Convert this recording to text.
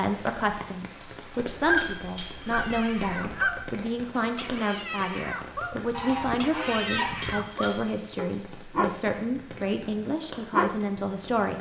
or customs, which some people, not knowing better, would be inclined to pronounce fabulous, but which we find recorded as sober history by certain great English and continental historians.